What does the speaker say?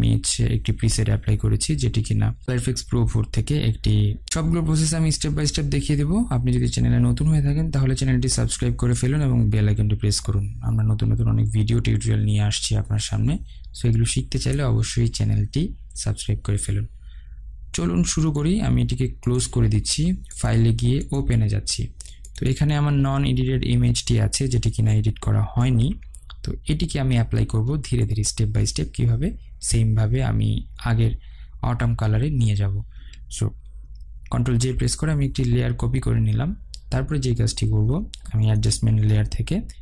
আমি একটি preset apply করেছি যেটি কিনা Firefox Pro 4 থেকে একটি সবগুলো প্রসেস আমি স্টেপ বাই স্টেপ দেখিয়ে দেব। আপনি যদি চ্যানেলে নতুন হয়ে থাকেন তাহলে চ্যানেলটি সাবস্ক্রাইব করে ফেলুন এবং বেল আইকনটি প্রেস করুন। আমরা নতুন নতুন অনেক ভিডিও টিউটোরিয়াল নিয়ে আসছি আপনার সামনে, সো এগুলো শিখতে চাইলে অবশ্যই চ্যানেলটি সাবস্ক্রাইব করে ফেলুন। চলুন শুরু করি। আমি এটিকে ক্লোজ করে দিচ্ছি, ফাইলে গিয়ে ওপেনে যাচ্ছি। তো এখানে আমার নন এডিটেড ইমেজটি আছে যেটি কিনা এডিট করা হয়নি, তো এটিকে আমি অ্যাপ্লাই করব ধীরে ধীরে স্টেপ বাই স্টেপ। কীভাবে? সেমভাবে আমি আগের অটাম কালারে নিয়ে যাব। সো Ctrl+J প্রেস করে আমি একটি লেয়ার কপি করে নিলাম। তারপরে যে কাজটি করব, আমি অ্যাডজাস্টমেন্ট লেয়ার থেকে